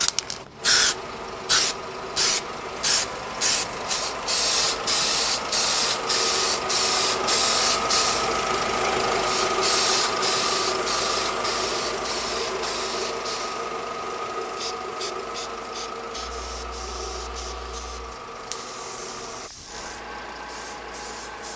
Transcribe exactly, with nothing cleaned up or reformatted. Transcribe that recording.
(no speech)